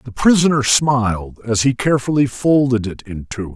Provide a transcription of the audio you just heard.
The prisoner smiled as he carefully folded it in two.